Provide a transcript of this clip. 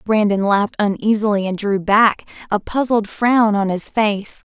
Brandon laughed uneasily and drew back, a puzzled frown on his face.